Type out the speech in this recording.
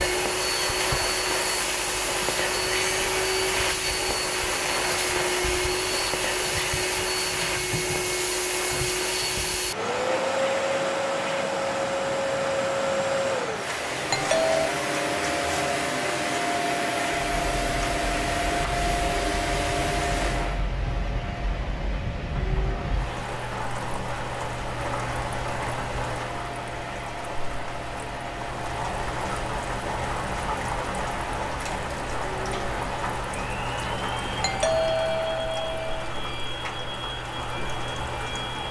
(no speech)